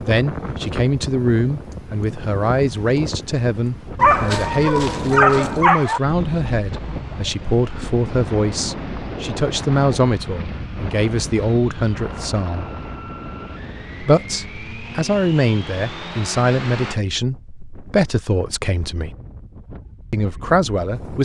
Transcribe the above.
Then she came into the room, and with her eyes raised to heaven, and with a halo of glory almost round her head, as she poured forth her voice, she touched the mausometer and gave us the old 100th psalm. But, as I remained there in silent meditation, better thoughts came to me. The king of Crasweller was